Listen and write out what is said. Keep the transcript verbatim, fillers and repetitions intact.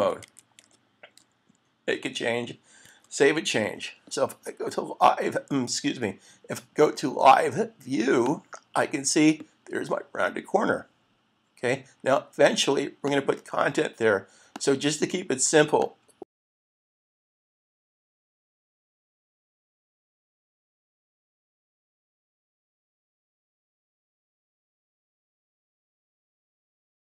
mode. Make a change, save a change. So if I go to live, excuse me, if I go to live view, I can see there's my rounded corner. Okay, now eventually we're going to put content there. So just to keep it simple,